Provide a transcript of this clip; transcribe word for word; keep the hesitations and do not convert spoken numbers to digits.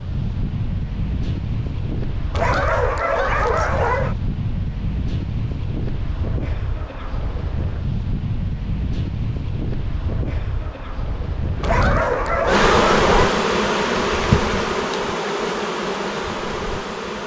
(no speech)